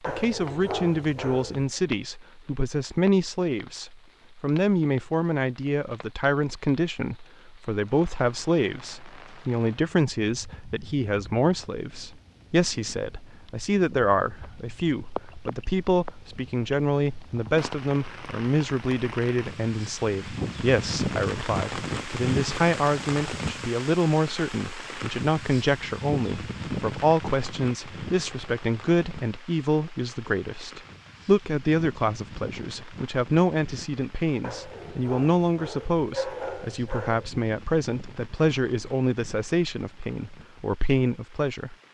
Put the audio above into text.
A case of rich individuals in cities who possess many slaves. From them you may form an idea of the tyrant's condition, for they both have slaves. The only difference is that he has more slaves. Yes, he said, I see that there are, a few, but the people, speaking generally, and the best of them, are miserably degraded and enslaved. Yes, I replied, but in this high argument we should be a little more certain, and should not conjecture only, for of all questions, this respecting good and evil is the greatest. Look at the other class of pleasures, which have no antecedent pains, and you will no longer suppose, as you perhaps may at present, that pleasure is only the cessation of pain, or pain of pleasure.